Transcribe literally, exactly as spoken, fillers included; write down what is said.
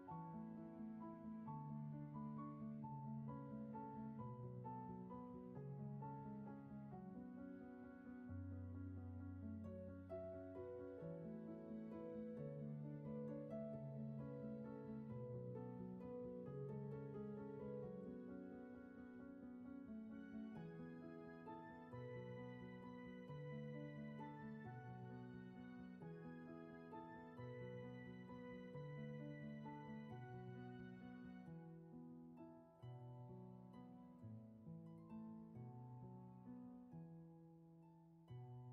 (no speech)